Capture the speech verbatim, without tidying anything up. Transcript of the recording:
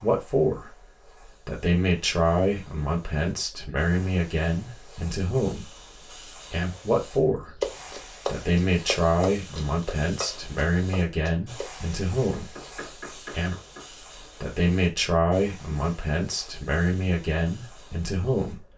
What for? That they may try a month hence to marry me again? And to whom? And what for? That they may try a month hence to marry me again? And to whom? And that they may try a month hence to marry me again? And to whom?